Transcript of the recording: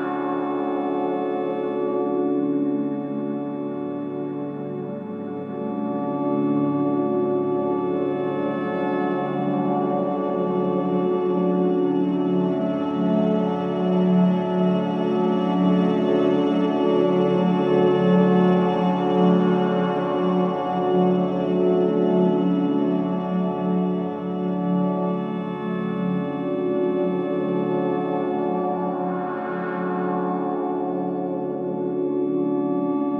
(no speech)